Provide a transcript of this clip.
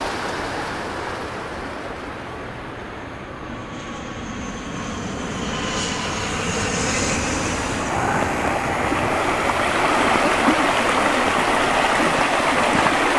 (no speech)